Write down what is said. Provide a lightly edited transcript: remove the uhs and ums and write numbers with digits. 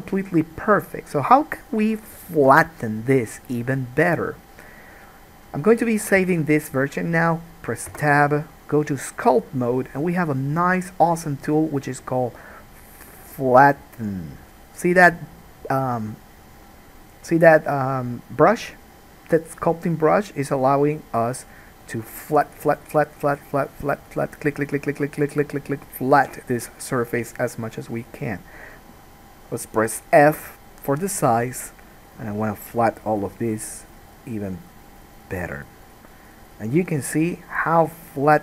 completely perfect. So how can we flatten this even better? I'm going to be saving this version now. Press tab, go to sculpt mode, and we have a nice awesome tool which is called flatten. See that brush? That sculpting brush is allowing us to flat, this surface as much as we can. Let's press F for the size, and I want to flat all of this even better. And you can see how flat